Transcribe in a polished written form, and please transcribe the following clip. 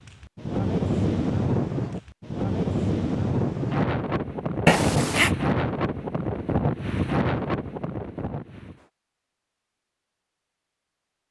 (no speech)